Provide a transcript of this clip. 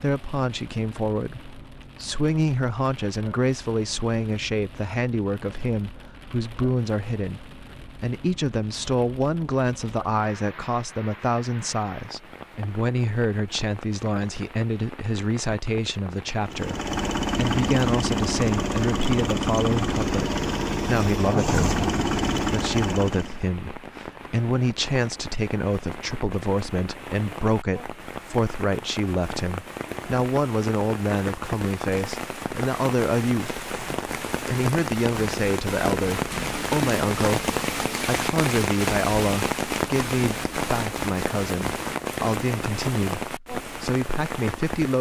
Thereupon she came forward, swinging her haunches and gracefully swaying a shape the handiwork of him whose boons are hidden, and each of them stole one glance of the eyes that cost them 1,000 sighs. And when he heard her chant these lines, he ended his recitation of the chapter, and began also to sing, and repeated the following couplet. Now he loveth her, but she loatheth him. And when he chanced to take an oath of triple divorcement, and broke it, forthright she left him. Now one was an old man of comely face, and the other a youth. And he heard the younger say to the elder, O my uncle, I conjure thee by Allah, give me back my cousin. Al-Din continued, so he packed me 50 loads